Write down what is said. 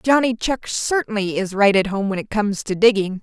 Johnny Chuck certainly is right at home when it comes to digging.